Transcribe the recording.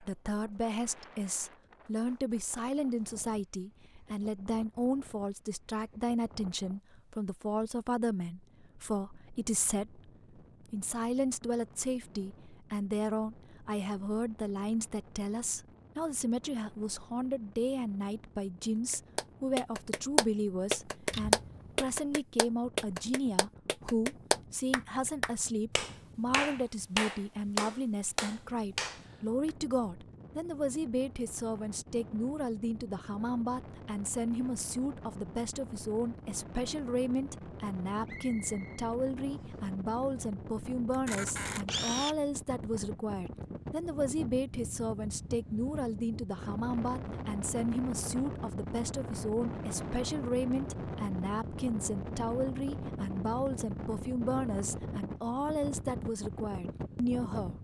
The third behest is, learn to be silent in society and let thine own faults distract thine attention from the faults of other men. For it is said, in silence dwelleth safety, and thereon I have heard the lines that tell us. Now the cemetery was haunted day and night by jinns who were of the true believers, and presently came out a jinniyah who, seeing Hassan asleep, marvelled at his beauty and loveliness and cried, "Glory to God!" Then the Wazir bade his servants take Nur al-Din to the hammam bath and send him a suit of the best of his own especial raiment and napkins and towelry and bowls and perfume burners and all else that was required. Then the Wazir bade his servants take Nur al-Din to the hammam bath and send him a suit of the best of his own especial raiment and napkins and towelry and bowls and perfume burners and all else that was required near her.